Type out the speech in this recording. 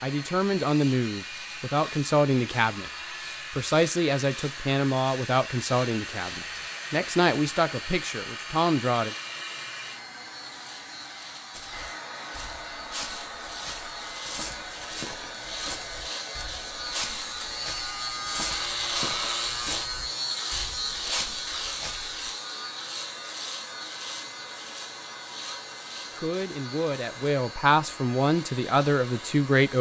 I determined on the move, without consulting the cabinet, precisely as I took Panama without consulting the cabinet. Next night we stuck a picture which Tom drawed it. Could and would at will pass from one to the other of the two great